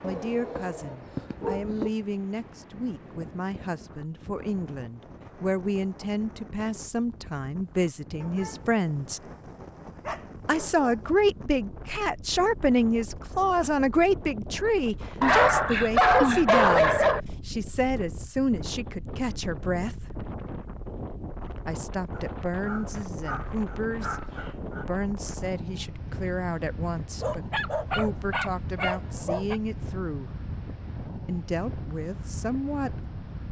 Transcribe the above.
My dear cousin, I am leaving next week with my husband for England, where we intend to pass some time visiting his friends. I saw a great big cat sharpening his claws on a great big tree, just the way Pussy does," she said as soon as she could catch her breath. I stopped at Burns's and Hooper's. Burns said he should clear out at once, but Hooper talked about seeing it through, and dealt with somewhat